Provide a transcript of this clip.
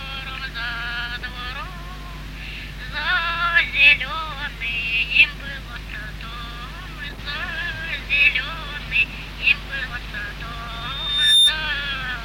(no speech)